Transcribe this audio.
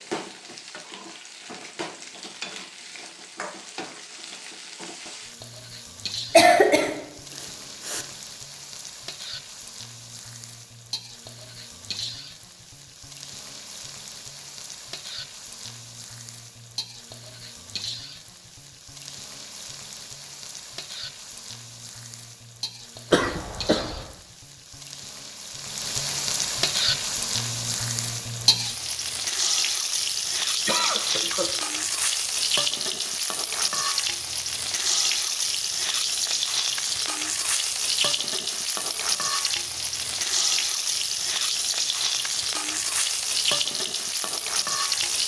(no speech)